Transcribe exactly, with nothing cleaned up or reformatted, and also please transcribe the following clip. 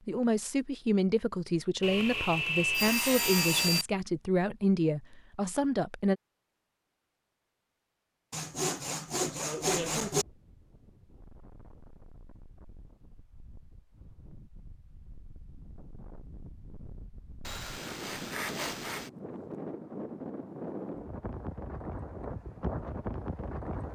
the almost superhuman difficulties which lay in the path of this handful of Englishmen scattered throughout India are summed up in a